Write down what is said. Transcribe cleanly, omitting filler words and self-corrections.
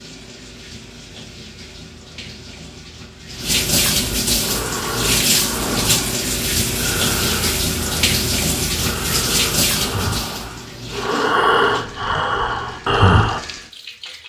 (no speech)